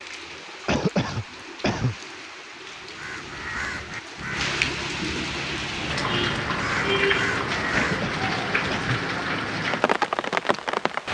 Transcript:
(no speech)